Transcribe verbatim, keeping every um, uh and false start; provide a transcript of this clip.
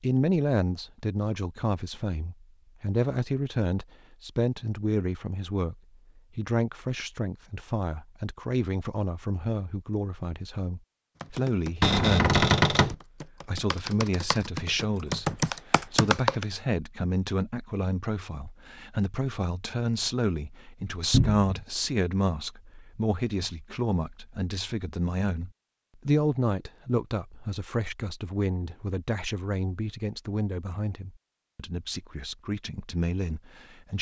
In many lands did Nigel carve his fame, and ever as he returned, spent and weary from his work, he drank fresh strength and fire and craving for honor from her who glorified his home. Slowly he turned. I saw the familiar set of his shoulders, saw the back of his head come into an aquiline profile, and the profile turn slowly into a scarred, seared mask, more hideously claw-marked and disfigured than my own. The old knight looked up as a fresh gust of wind with a dash of rain beat against the window behind him. An obsequious greeting to Maylin, and